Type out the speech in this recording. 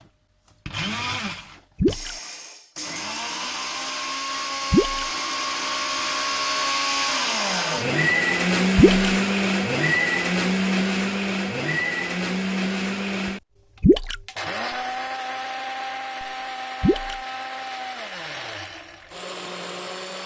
(no speech)